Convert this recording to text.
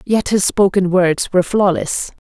yet his spoken words were flawless.